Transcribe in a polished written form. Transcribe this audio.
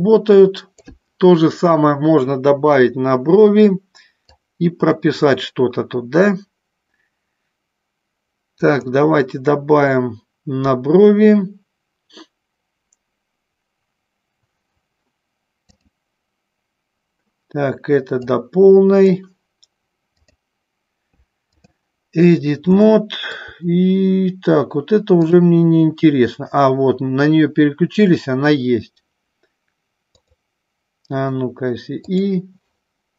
работают. То же самое можно добавить на брови и прописать что-то тут, да? Так, давайте добавим на брови. Так, это до полной. Edit Mode. И так, вот это уже мне не интересно. А, вот, на нее переключились, она есть. А ну-ка, если и